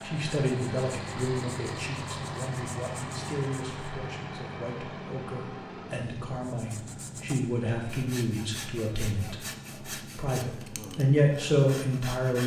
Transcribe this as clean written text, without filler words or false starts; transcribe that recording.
She studied delicate green of their cheeks and wondered what mysterious proportions of white, ochre, and carmine she would have to use to obtain it. Private, and yet so entirely